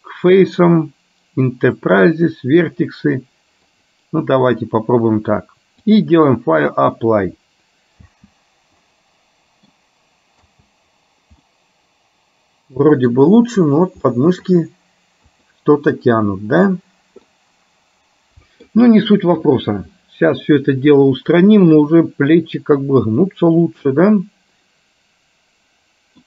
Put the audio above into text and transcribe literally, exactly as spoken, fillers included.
фейсом, Enterprises, вертексы. Ну, давайте попробуем так. И делаем файл apply. Вроде бы лучше, но вот подмышки что-то тянут, да? Ну, не суть вопроса. Сейчас все это дело устраним, но уже плечи как бы гнутся лучше, да?